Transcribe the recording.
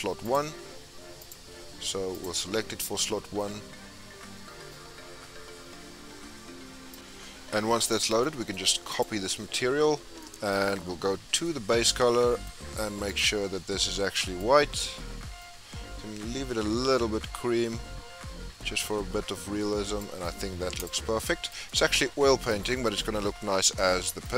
slot 1. So we'll select it for slot 1. And once that's loaded, we can just copy this material and we'll go to the base color and make sure that this is actually white. And leave it a little bit cream just for a bit of realism, and I think that looks perfect. It's actually oil painting, but it's going to look nice as the paint.